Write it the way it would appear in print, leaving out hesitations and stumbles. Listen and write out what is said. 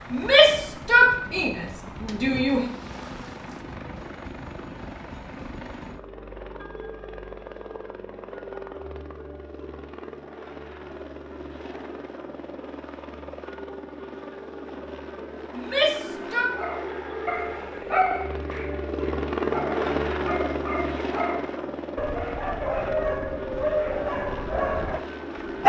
Mr. Penis, do you...